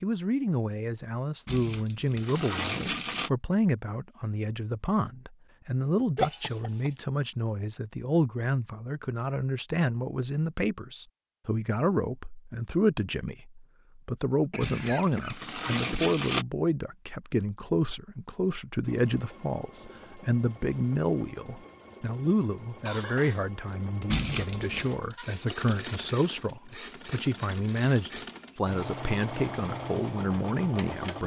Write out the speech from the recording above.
He was reading away as Alice, Lulu, and Jimmy Wibblewobble were playing about on the edge of the pond, and the little duck children made so much noise that the old grandfather could not understand what was in the papers. So he got a rope and threw it to Jimmy, but the rope wasn't long enough, and the poor little boy duck kept getting closer and closer to the edge of the falls and the big mill wheel. Now Lulu had a very hard time indeed getting to shore, as the current was so strong, but she finally managed it. Flat as a pancake on a cold winter morning when you have